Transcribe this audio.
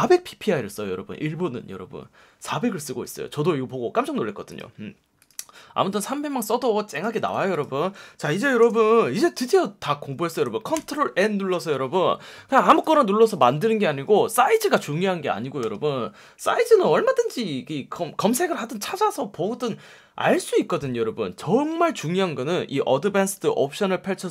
400 ppi를 써요 여러분. 일본은 여러분 400을 쓰고 있어요. 저도 이거 보고 깜짝 놀랐거든요. 아무튼 300만 써도 쨍하게 나와요 여러분. 자 이제 여러분 이제 드디어 다 공부했어요 여러분. 컨트롤 N 눌러서 여러분 그냥 아무거나 눌러서 만드는 게 아니고 사이즈가 중요한 게 아니고 여러분 사이즈는 얼마든지 검색을 하든 찾아서 보든 알 수 있거든요 여러분. 정말 중요한 거는 이 어드밴스드 옵션을 펼쳐서